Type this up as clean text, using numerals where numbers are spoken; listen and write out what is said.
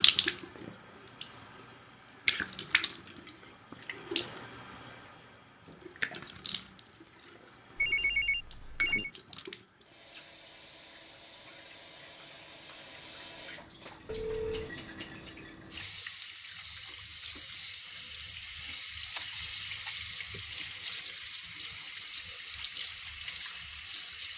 (no speech)